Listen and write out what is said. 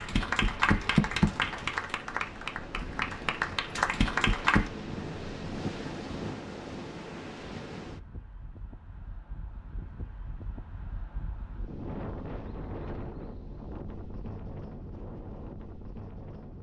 (no speech)